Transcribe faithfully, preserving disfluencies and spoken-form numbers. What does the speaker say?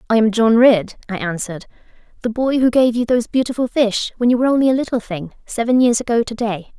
"I am John Ridd," I answered. "The boy who gave you those beautiful fish when you were only a little thing, seven years ago today."